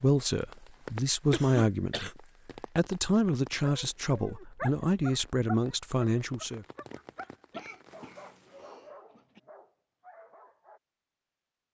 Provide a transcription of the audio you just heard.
Well, sir, this was my argument. At the time of the Chartist trouble, an idea spread amongst financial circles.